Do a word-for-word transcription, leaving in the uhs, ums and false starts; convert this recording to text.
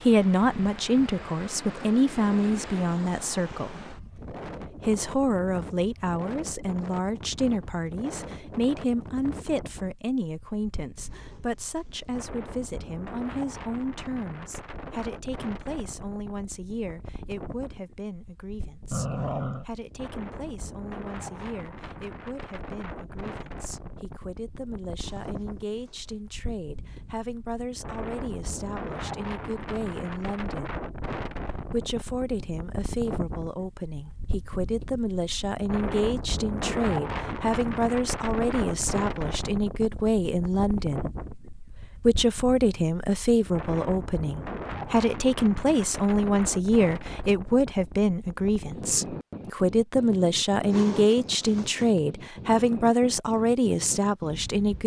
He had not much intercourse with any families beyond that circle. His horror of late hours and large dinner parties made him unfit for any acquaintance, but such as would visit him on his own terms. Had it taken place only once a year, it would have been a grievance. Had it taken place only once a year, it would have been a grievance. He quitted the militia and engaged in trade, having brothers already established in a good way in London, which afforded him a favorable opening. He quitted the militia and engaged in trade, having brothers already established in a good way in London, which afforded him a favorable opening. Had it taken place only once a year, it would have been a grievance. Quitted the militia and engaged in trade, having brothers already established in a good